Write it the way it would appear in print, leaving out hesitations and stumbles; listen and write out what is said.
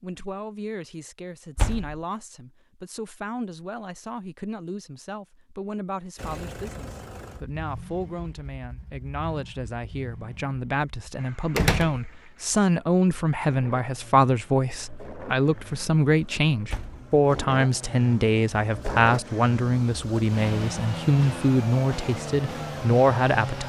When 12 years he scarce had seen, I lost him, but so found as well I saw he could not lose himself, but went about his father's business. But now full grown to man, acknowledged as I hear by John the Baptist and in public shown, son owned from heaven by his father's voice, I looked for some great change. 4 times 10 days I have passed wandering this woody maze, and human food nor tasted, nor had appetite.